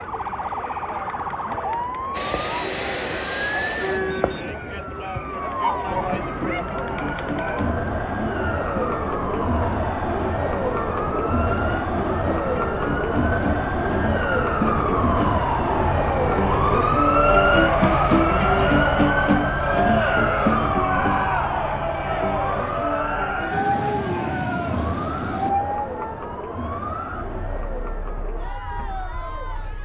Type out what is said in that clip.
(no speech)